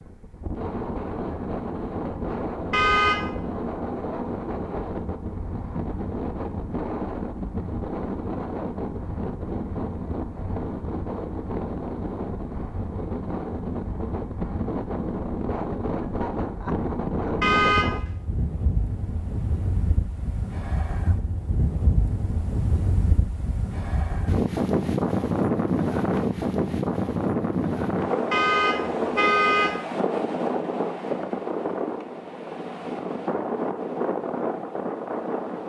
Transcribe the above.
(no speech)